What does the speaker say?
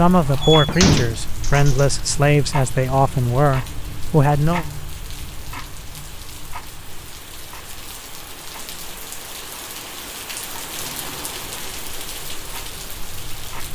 Some of the poor creatures, friendless slaves as they often were, who had no